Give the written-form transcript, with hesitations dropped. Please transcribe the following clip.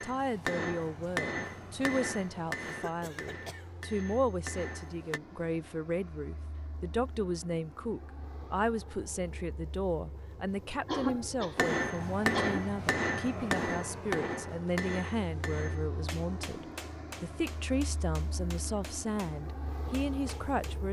Tired though we all were, 2 were sent out for firewood. 2 more were set to dig a grave for Redruth. The doctor was named Cook. I was put sentry at the door, and the captain himself went from one to another, keeping up our spirits and lending a hand wherever it was wanted. The thick tree stumps and the soft sand, he and his crutch were